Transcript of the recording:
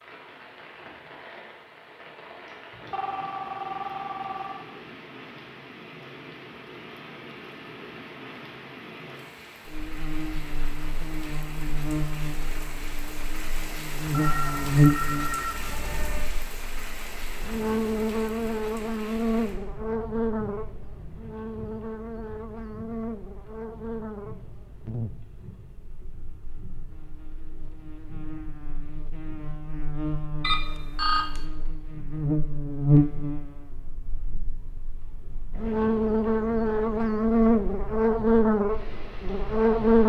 (no speech)